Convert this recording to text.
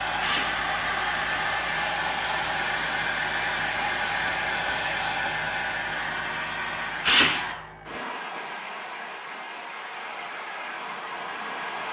(no speech)